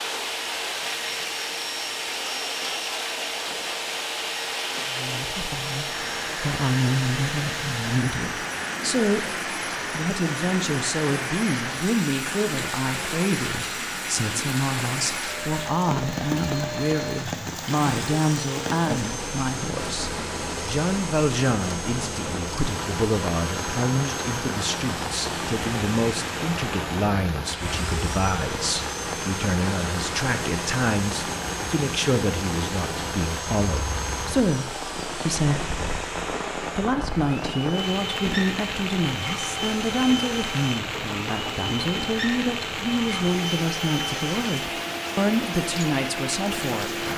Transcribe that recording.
So, what adventure so it be, bring me thither, I pray thee, said Sir Marhaus, for I am weary, my damsel and my horse. Jean Valjean instantly quitted the boulevard and plunged into the streets, taking the most intricate lines which he could devise, returning on his track at times to make sure that he was not being followed. Sir, he said, the last night here was with me after the mass, and the damsel with me, and that damsel told me that he was one of the best knights of the world. And the 2 knights were sent for,